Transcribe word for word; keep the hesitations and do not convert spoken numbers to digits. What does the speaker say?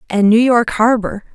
and New York Harbor.